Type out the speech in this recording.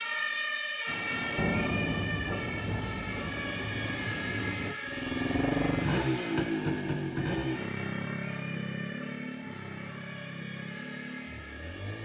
(no speech)